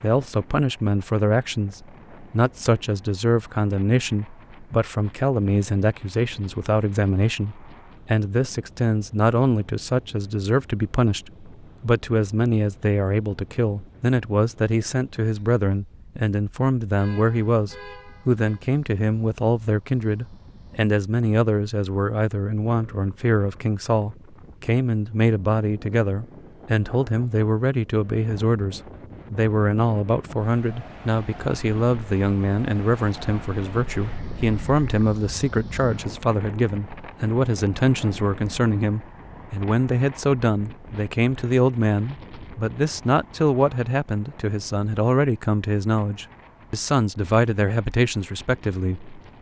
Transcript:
They also punish men for their actions, not such as deserve condemnation, but from calumnies and accusations without examination. And this extends not only to such as deserve to be punished, but to as many as they are able to kill. Then it was that he sent to his brethren, and informed them where he was, who then came to him with all of their kindred, and as many others as were either in want or in fear of King Saul, came and made a body together, and told him they were ready to obey his orders. They were in all about 400. Now because he loved the young man and reverenced him for his virtue, he informed him of the secret charge his father had given, and what his intentions were concerning him. And when they had so done, they came to the old man, but this not till what had happened to his son had already come to his knowledge. His sons divided their habitations respectively,